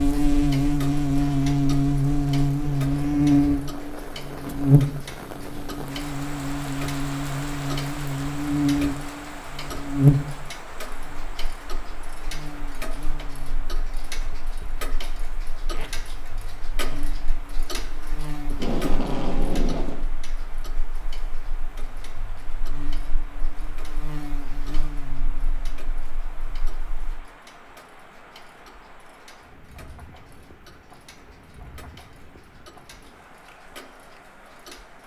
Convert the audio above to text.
(no speech)